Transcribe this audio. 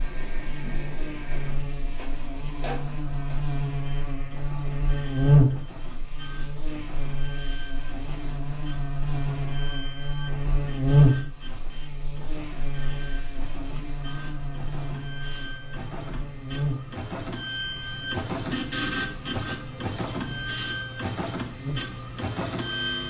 (no speech)